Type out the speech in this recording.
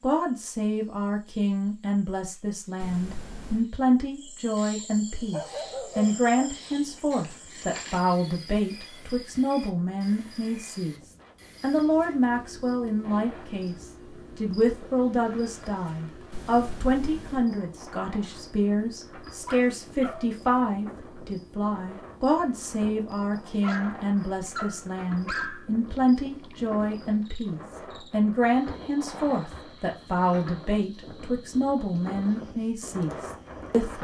God save our King, and bless this land in plenty, joy, and peace, and grant henceforth that foul debate twixt noble men may cease. And the Lord Maxwell in like case did with Earl Douglas die. Of 20 Scottish spears, scarce 55 did fly. God save our King, and bless this land in plenty, joy, and peace, and grant henceforth that foul debate twixt noble men may cease. With